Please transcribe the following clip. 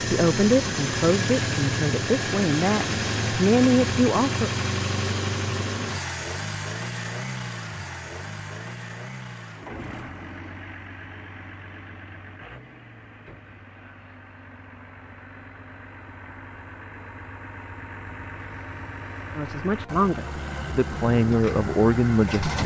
He opened it and closed it and turned it this way and that, commanding it to do all sorts. This is much longer. The clangor of organ majestic.